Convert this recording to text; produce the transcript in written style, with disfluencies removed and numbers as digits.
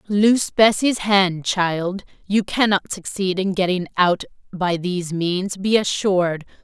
Loose Bessie's hand, child. You cannot succeed in getting out by these means, be assured.